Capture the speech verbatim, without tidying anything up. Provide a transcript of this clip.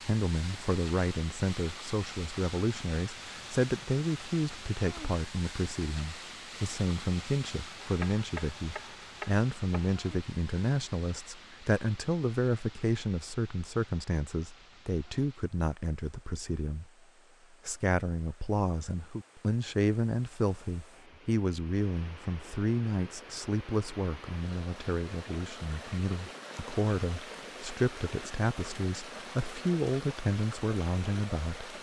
Hendelman, for the right and center socialist revolutionaries, said that they refused to take part in the proceeding. The same from Kinchev for the Mensheviki, and from the Mensheviki internationalists, that until the verification of certain circumstances, they too could not enter the Presidium. Scattering applause and hoop, unshaven and filthy, he was reeling from three nights' sleepless work on the Military Revolutionary Committee. The corridor, stripped of its tapestries, a few old attendants were lounging about,